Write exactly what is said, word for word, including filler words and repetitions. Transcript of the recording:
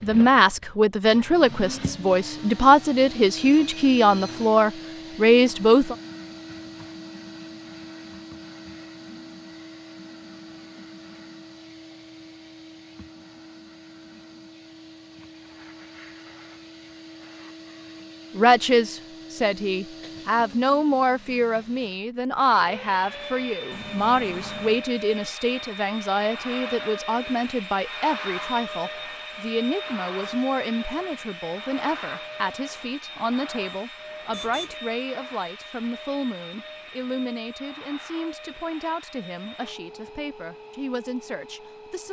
The mask with the ventriloquist's voice deposited his huge key on the floor, raised both "Wretches," said he, "have no more fear of me than I have for you." Marius waited in a state of anxiety that was augmented by every trifle. The enigma was more impenetrable than ever. At his feet, on the table, a bright ray of light from the full moon illuminated and seemed to point out to him a sheet of paper. He was in search. The